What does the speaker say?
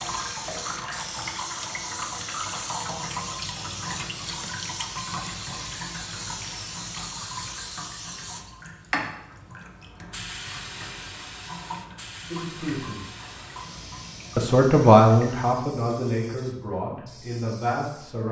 A sort of island half a dozen acres broad, in the vast surrounding